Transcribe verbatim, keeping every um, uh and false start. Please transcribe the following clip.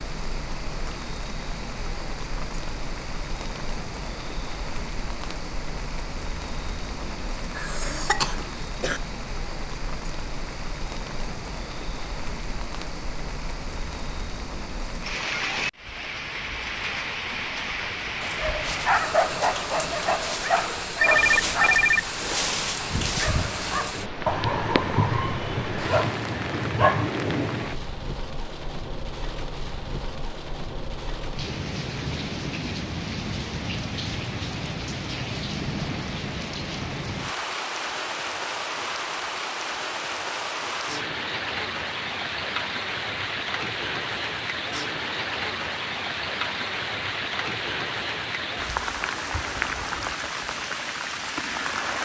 (no speech)